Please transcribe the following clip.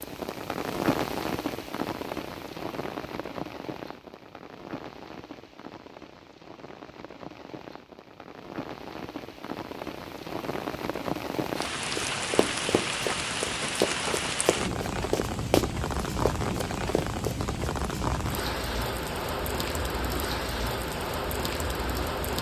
(no speech)